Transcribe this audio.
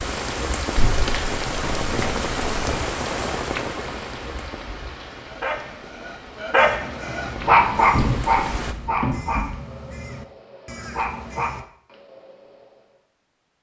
(no speech)